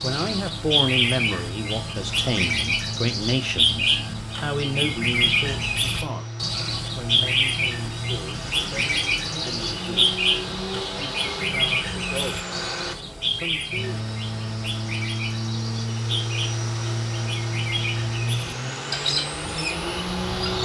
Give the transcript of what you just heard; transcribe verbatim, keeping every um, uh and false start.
When I have borne in memory what has tamed great nations, how ennobling we thought to part, when men came forward to them and to do, to go, confused.